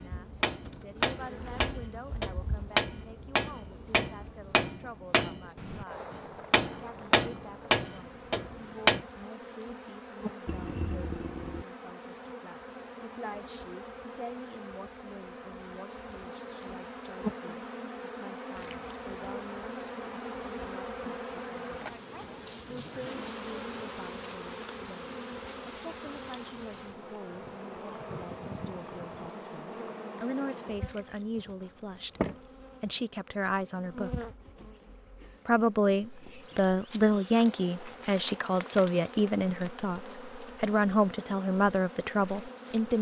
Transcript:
Now, sit here by the ladder window, and I will come back and take you home as soon as I've settled this trouble about my supplies." Captain hurried back to the barn. "We hope not safely from the ground, your Grace, Miss Augusta," replied she. "Tell me in what mill or in what forge shall I start again with my famines, for thou knowest we exceed not that requirement." So saying, she gave him the pound money and went. Except when the punishment was imposed, and he thought it politeness to appear satisfied, Elinor's face was unusually flushed, and she kept her eyes on her book. Probably the little Yankee, as she called Sylvia even in her thoughts, had run home to tell her mother of the trouble.